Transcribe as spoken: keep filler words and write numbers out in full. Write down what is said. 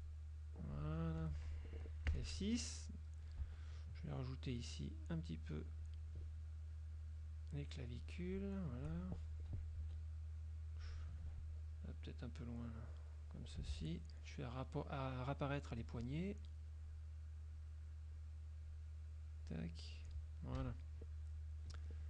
Voilà. F six. Je vais rajouter ici un petit peu les clavicules. Voilà. Peut-être un peu loin là. Comme ceci. Je fais réapparaître les poignets. Tac. Voilà.